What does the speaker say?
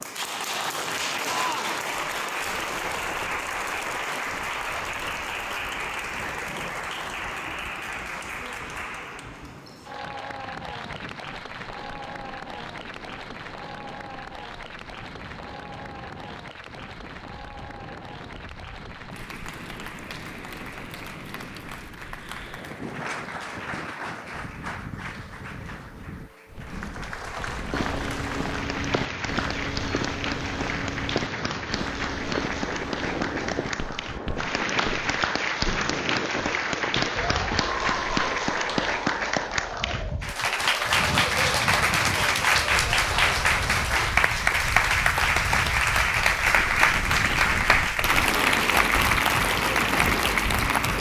(no speech)